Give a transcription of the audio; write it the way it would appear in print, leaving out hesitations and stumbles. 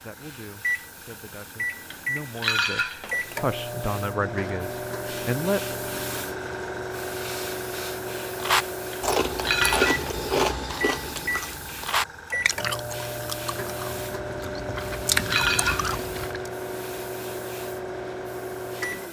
That will do, said the Duchess. No more of this. Hush, Donna Rodriguez, and let...